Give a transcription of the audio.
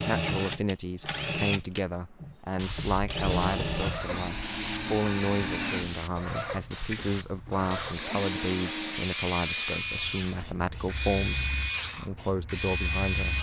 natural affinities came together, and, like allied itself to life, falling noiselessly into harmony as the pieces of glass and coloured beads in a kaleidoscope assume mathematical forms, and closed the door behind her.